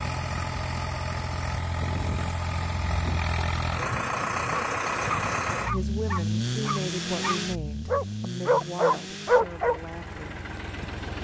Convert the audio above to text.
His women cremated what remained amid wild, terrible laughter.